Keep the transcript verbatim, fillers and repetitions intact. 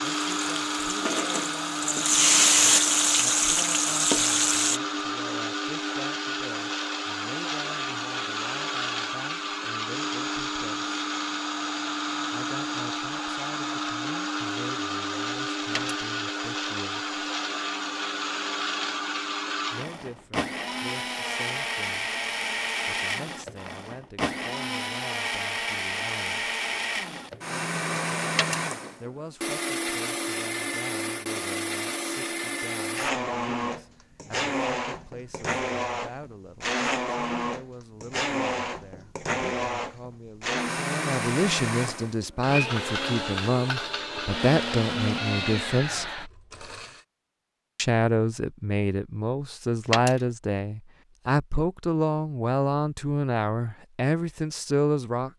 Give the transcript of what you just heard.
No different, just the same thing. But the next day I went exploring around down through the island. There was such a place around the island where there were about sixty gallons of trees. I found the place that was out a little. There was a little village there. They called me a little abolitionist and despised me for keeping mum, but that don't make no difference. Shadows, it made it most as light as day. I poked along well on to an hour, everything still as rock,